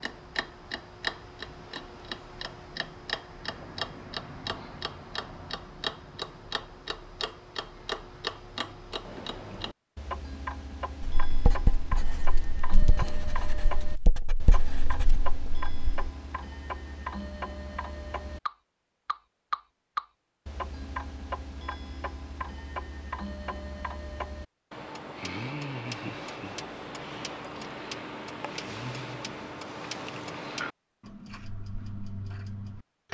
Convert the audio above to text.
(no speech)